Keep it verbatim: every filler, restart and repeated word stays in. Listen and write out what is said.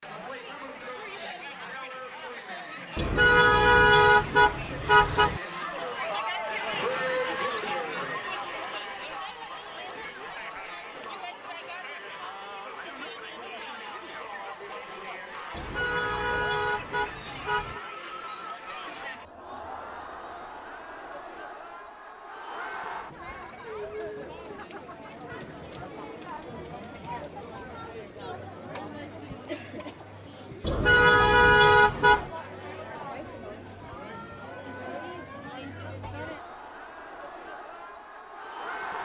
(no speech)